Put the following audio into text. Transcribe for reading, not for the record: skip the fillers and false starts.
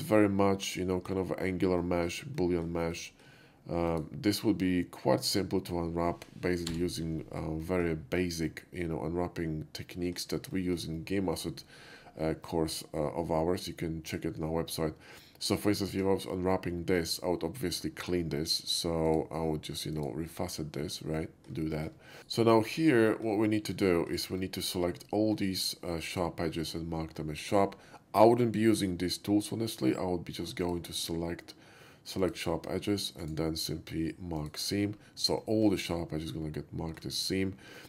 very much, you know, kind of angular mesh, Boolean mesh. This would be quite simple to unwrap, basically using very basic, you know, unwrapping techniques that we use in GameAsset course of ours. You can check it on our website. So for instance, if I was unwrapping this, I would obviously clean this. So I would just, you know, refacet this, right? Do that. So now here, what we need to do is we need to select all these sharp edges and mark them as sharp. I wouldn't be using these tools, honestly. I would be just going to select sharp edges and then simply mark seam. So all the sharp edges are going to get marked as seam.